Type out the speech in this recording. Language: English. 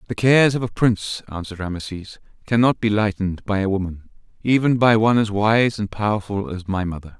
"The cares of a prince," answered Rameses, "cannot be lightened by a woman, even by one as wise and powerful as my mother."